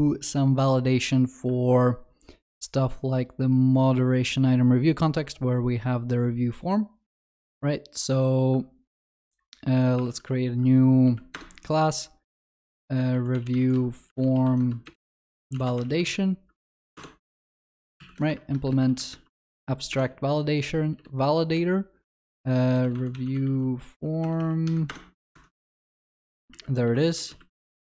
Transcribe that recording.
some validation for stuff like the moderation item review context where we have the review form, right? So let's create a new class, review form validation, right? Implement abstract validator, review form, there it is.